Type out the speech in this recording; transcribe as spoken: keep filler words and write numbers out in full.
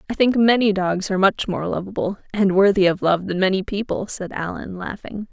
"I think many dogs are much more lovable and worthy of love than many people," said Alan, laughing.